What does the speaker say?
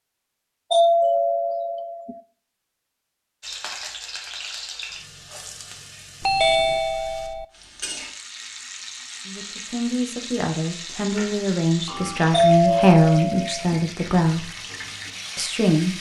With the fingers of the other, tenderly arrange the straggling hair on each side of the glove. String